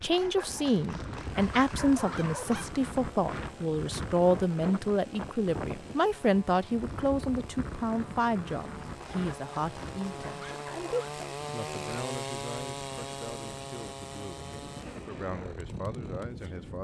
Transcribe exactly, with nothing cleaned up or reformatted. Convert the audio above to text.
Change of scene and absence of the necessity for thought will restore the mental equilibrium. My friend thought he would close on the two pound five job. He is a hearty eater. Left the brown of his eyes, crushed out and still with the blue. For brown were his father's eyes and his father